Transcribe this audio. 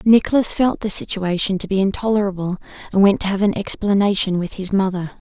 Nicholas felt the situation to be intolerable and went to have an explanation with his mother.